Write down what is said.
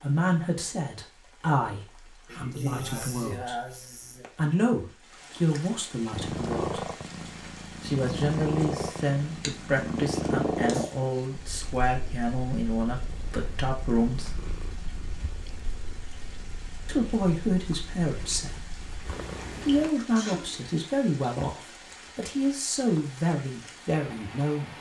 A man had said, I am the light of the world. And lo, here was the light of the world. She was generally sent to practice on an old square piano in one of the top rooms. The little boy heard his parents say, the old man opposite is very well off, but he is so very, very lonely.